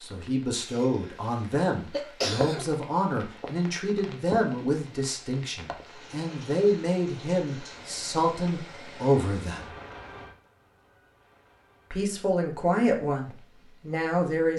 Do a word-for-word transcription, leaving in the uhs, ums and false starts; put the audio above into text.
So he bestowed on them robes of honor and entreated them with distinction, and they made him sultan over them. Peaceful and quiet one, now there is